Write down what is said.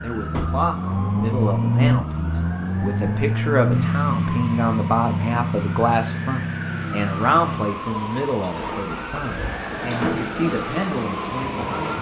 It was the clock in the middle of the mantelpiece, with a picture of a town painted on the bottom half of the glass front, and a round place in the middle of it for the sun, and you could see the pendulum swing behind it.